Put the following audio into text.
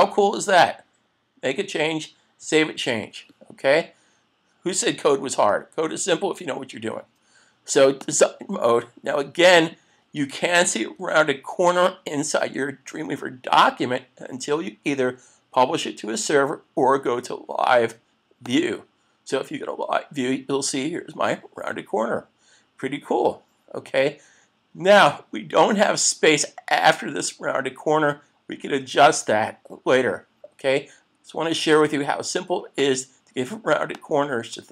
How cool is that? Make a change, save it, change. Okay? Who said code was hard? Code is simple if you know what you're doing. So design mode. Now again, you can't see around a corner inside your Dreamweaver document until you either publish it to a server or go to live view. So if you go to live view, you'll see here's my rounded corner. Pretty cool. Okay. Now we don't have space after this rounded corner. We can adjust that later. Okay. Just want to share with you how simple it is to give rounded corners to